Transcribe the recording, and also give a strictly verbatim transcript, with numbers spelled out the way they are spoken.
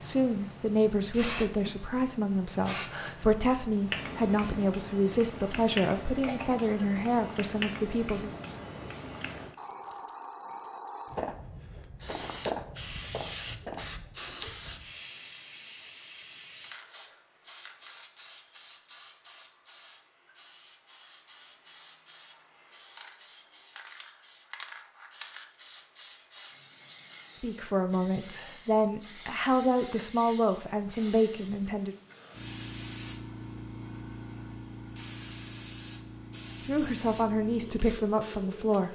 Soon the neighbors whispered their surprise among themselves, for Tephany had not been able to resist the pleasure of putting a feather in her hair for some of the people. Speak for a moment, then held out the small loaf and some bacon intended. Threw herself on her knees to pick them up from the floor.